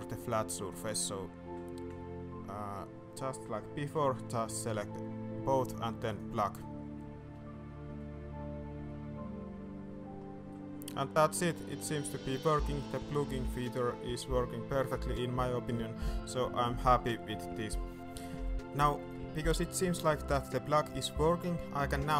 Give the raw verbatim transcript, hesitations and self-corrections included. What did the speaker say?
the flat surface. So uh, just like before, just select both and then plug. And that's it. It seems to be working. The plugin feature is working perfectly in my opinion, so I'm happy with this. Now, because it seems like that the plug is working, I can now